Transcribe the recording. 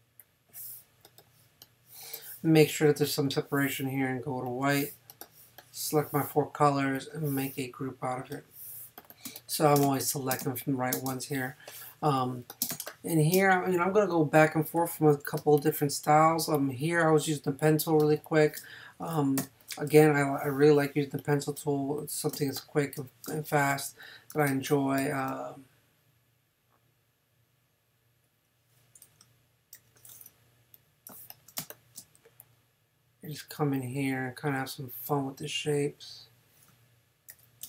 Make sure that there's some separation here and go to white. Select my 4 colors and make a group out of it. So I'm always selecting from the right ones here. And here, I'm going to go back and forth from a couple of different styles. Here I was using the pen tool really quick. Again, I really like using the pencil tool. It's something that's quick and fast that I enjoy. I just come in here and kind of have some fun with the shapes.